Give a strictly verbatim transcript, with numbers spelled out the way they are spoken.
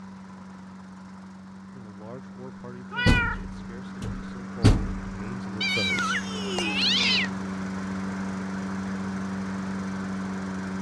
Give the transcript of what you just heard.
In a large war-party presentation, scarcely any so-called remains of the foes.